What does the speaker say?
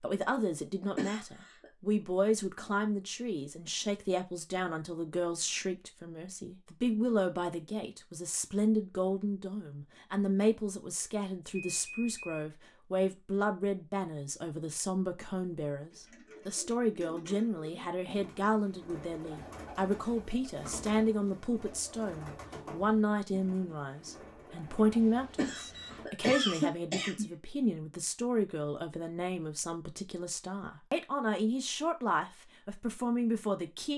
But with others it did not matter. We boys would climb the trees and shake the apples down until the girls shrieked for mercy. The big willow by the gate was a splendid golden dome, and the maples that were scattered through the spruce grove waved blood-red banners over the sombre cone-bearers. The Story Girl generally had her head garlanded with their leaf. I recall Peter standing on the pulpit stone one night ere moonrise, and pointing them out to us, occasionally having a difference of opinion with the Story Girl over the name of some particular star. Great honour in his short life of performing before the king